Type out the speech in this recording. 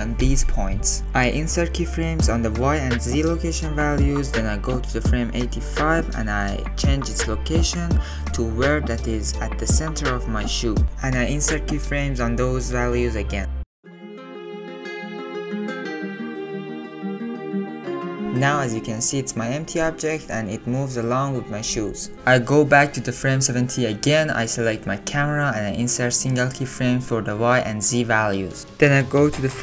on these points. I insert keyframes on the Y and Z location values, then I go to the frame 85 and I change its location to where that is at the center of my shoe, and I insert keyframes on those values again. Now as you can see, it's my empty object and it moves along with my shoes. I go back to the frame 70 again, I select my camera and I insert single keyframe for the Y and Z values. Then I go to the